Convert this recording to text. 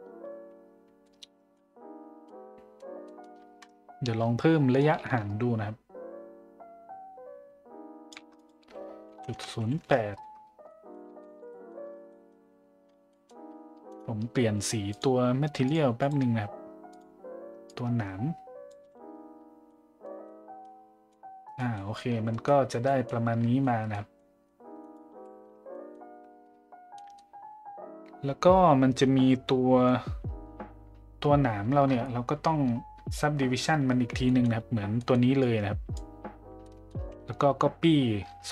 เดี๋ยวลองเพิ่มระยะห่างดูนะครับ 0.08 ผมเปลี่ยนสีตัว Material แป๊บหนึ่งนะครับตัวหนามโอเคมันก็จะได้ประมาณนี้มานะครับแล้วก็มันจะมีตัวหนามเราเนี่ยเราก็ต้อง subdivision มันอีกทีหนึ่งนะครับเหมือนตัวนี้เลยนะครับแล้วก็ copy